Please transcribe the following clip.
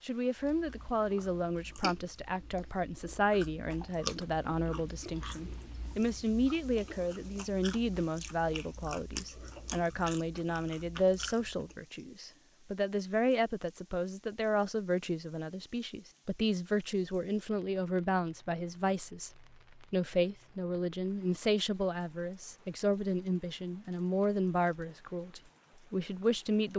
Should we affirm that the qualities alone which prompt us to act our part in society are entitled to that honorable distinction, it must immediately occur that these are indeed the most valuable qualities, and are commonly denominated the social virtues, but that this very epithet supposes that there are also virtues of another species. But these virtues were infinitely overbalanced by his vices. No faith, no religion, insatiable avarice, exorbitant ambition, and a more than barbarous cruelty. We should wish to meet the